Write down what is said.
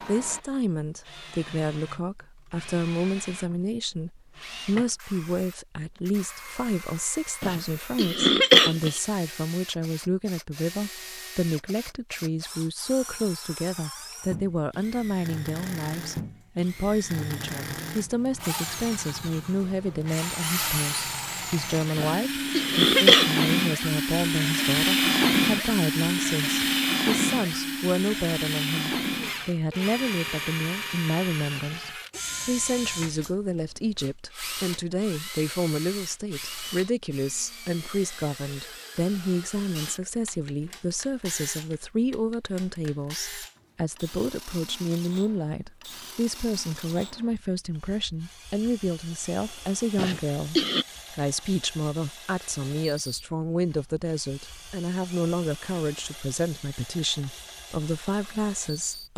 "This diamond," declared Lecoq, after a moment's examination, "must be worth at least 5,000 or 6,000 francs. On the side from which I was looking at the river, the neglected trees grew so close together that they were undermining their own lives and poisoning each other. His domestic expenses made no heavy demand on his purse. His German wife, whose first name was now born by his daughter, had died long since. His sons were no burden on him. They had never lived at the mill in my remembrance. 3 centuries ago they left Egypt, and today they form a little state, ridiculous and priest-governed." Then he examined successively the surfaces of the 3 overturned tables. As the boat approached me in the moonlight, this person corrected my first impression and revealed himself as a young girl. "Thy speech, mother, acts on me as a strong wind of the desert, and I have no longer courage to present my petition. Of the 5 glasses,